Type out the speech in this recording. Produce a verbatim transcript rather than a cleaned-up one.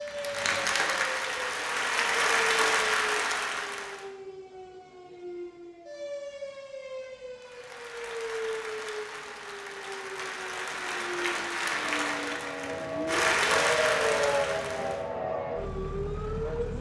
(no speech)